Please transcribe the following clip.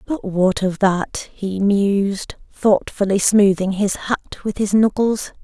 But what of that, he mused, thoughtfully smoothing his hat with his knuckles.